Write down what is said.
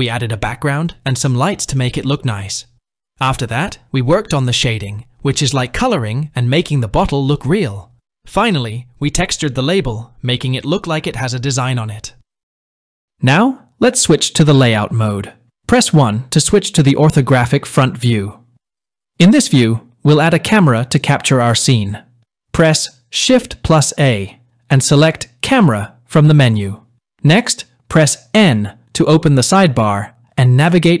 We added a background and some lights to make it look nice. After that, we worked on the shading, which is like coloring and making the bottle look real. Finally, we textured the label, making it look like it has a design on it. Now, let's switch to the layout mode. Press 1 to switch to the orthographic front view. In this view, we'll add a camera to capture our scene. Press Shift+A and select Camera from the menu. Next, press N to open the sidebar and navigate